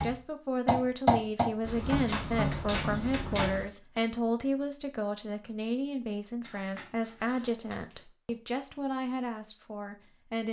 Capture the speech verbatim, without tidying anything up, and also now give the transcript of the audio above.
Just before they were to leave he was again sent for from headquarters, and told he was to go to the Canadian base in France as adjutant. He received just what I had asked for, and